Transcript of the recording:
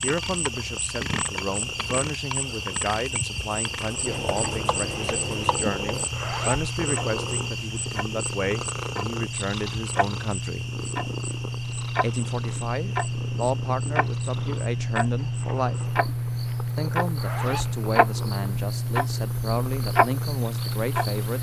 Hereupon the bishop sent him to Rome, furnishing him with a guide and supplying plenty of all things requisite for his journey, earnestly requesting that he would come that way when he returned into his own country. 1845, law partner with W.H. Herndon for life. Lincoln, the first to weigh this man justly, said proudly that Lincoln was the great favorite